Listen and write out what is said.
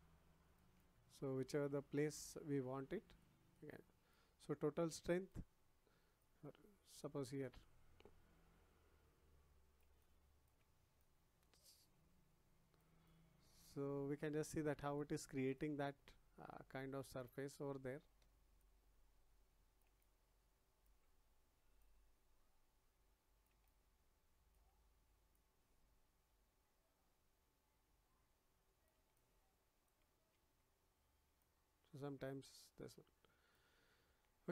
So whichever the place we want it. Okay. So total strength, suppose here, so we can just see that how it is creating that kind of surface over there. So sometimes this one.